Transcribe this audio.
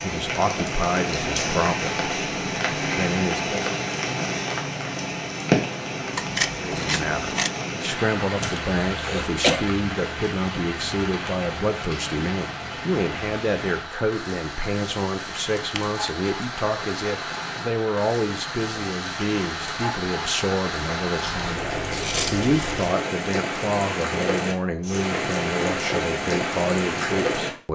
Is occupied is his problem. Then he is it doesn't matter. He scrambled up the bank with a speed that could not be exceeded by a bloodthirsty man. You ain't had that there coat and them pants on for 6 months, and yet you talk as if they were always busy as beings, deeply absorbed in their little home. The youth thought the damp fog of an early morning moved from the rush of a great body of troops.